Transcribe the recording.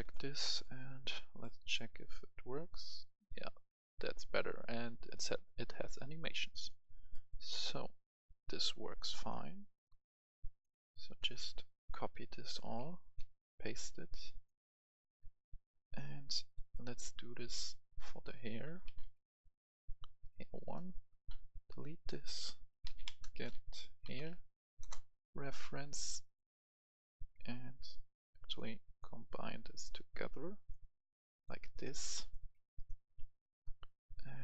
like this, and let's check if it works. Yeah, that's better, and it has animations. So this works fine. So just copy this all, paste it, and let's do this for the hair. Hair 1, delete this, get hair reference, and actually combine this together like this.